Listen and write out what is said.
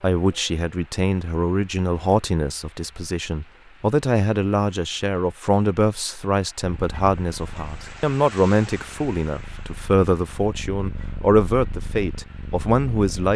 I would she had retained her original haughtiness of disposition, or that I had a larger share of Front de Boeuf's thrice-tempered hardness of heart. I am not romantic fool enough to further the fortune or avert the fate of one who is like